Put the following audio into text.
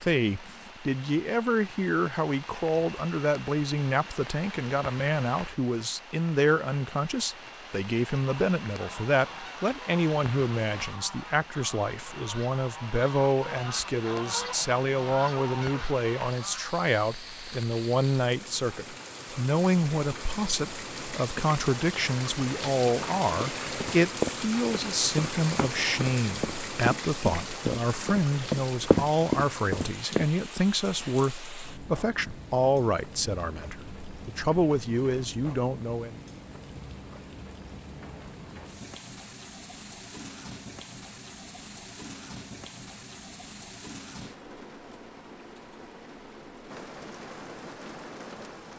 Faye, did ye ever hear how he crawled under that blazing naphtha tank and got a man out who was in there unconscious? They gave him the Bennett Medal for that. Let anyone who imagines the actor's life is one of Bevo and Skittles sally along with a new play on its tryout in the one-night circuit. Knowing what a posset of contradictions we all are, it feels a symptom of shame at the thought that our friend knows all our frailties and yet thinks us worth affection. "All right," said our mentor. "The trouble with you is you don't know anything."